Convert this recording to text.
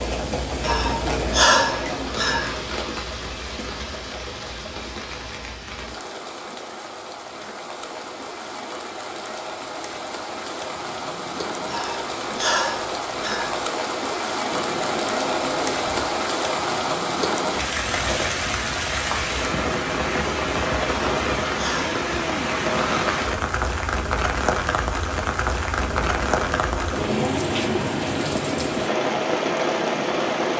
(no speech)